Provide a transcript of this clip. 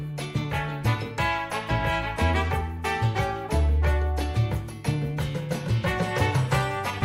(no speech)